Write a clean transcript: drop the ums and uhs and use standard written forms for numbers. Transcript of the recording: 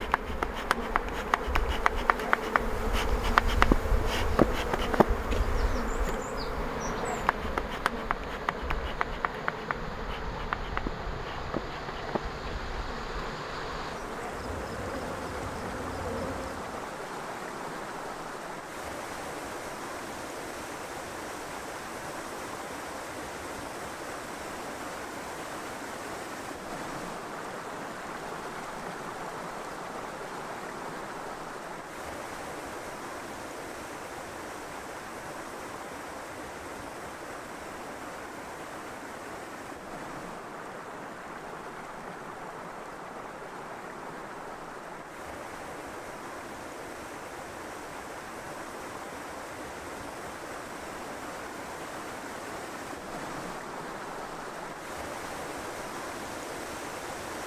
(no speech)